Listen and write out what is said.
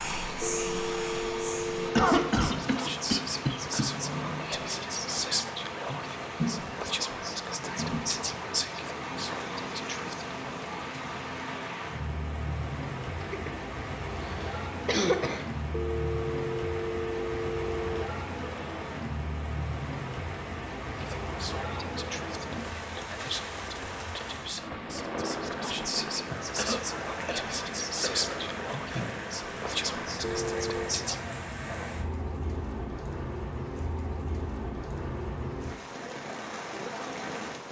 (no speech)